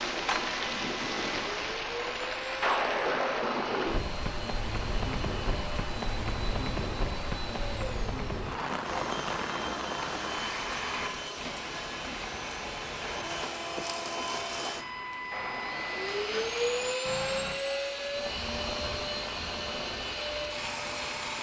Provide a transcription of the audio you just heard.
(no speech)